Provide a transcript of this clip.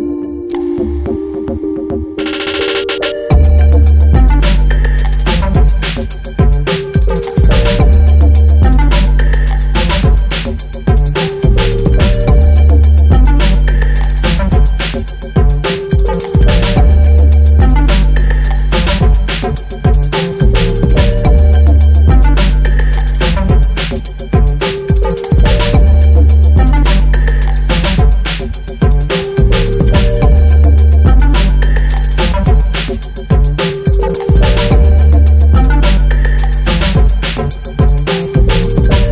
(no speech)